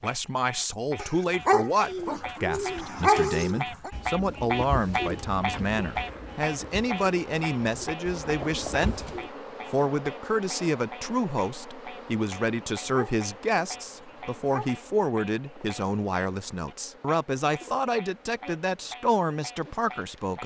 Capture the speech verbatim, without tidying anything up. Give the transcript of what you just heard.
Bless my soul, too late for what? Gasped Mister Damon, somewhat alarmed by Tom's manner. Has anybody any messages they wish sent? For with the courtesy of a true host, he was ready to serve his guests before he forwarded his own wireless notes. Up as I thought I detected that storm Mister Parker spoke of.